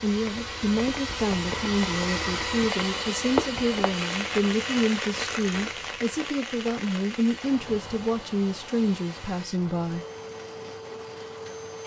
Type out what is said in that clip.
And yet, he might have found it handier if retrieving a sensitive woman than looking into the stream as if he had forgotten her in the interest of watching the strangers passing by.